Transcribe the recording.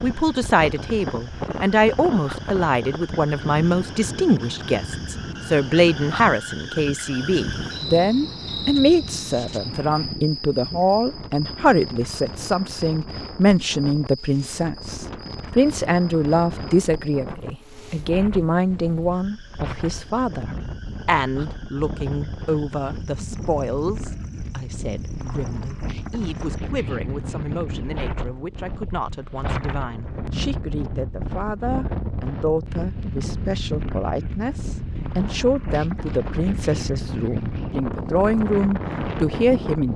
We pulled aside a table, and I almost collided with one of my most distinguished guests, Sir Bladen Harrison, KCB. Then a maidservant ran into the hall and hurriedly said something mentioning the princess. Prince Andrew laughed disagreeably, again reminding one of his father. "And looking over the spoils," I said grimly. Eve was quivering with some emotion, the nature of which I could not at once divine. She greeted the father and daughter with special politeness and showed them to the princess's room, in the drawing room, to hear him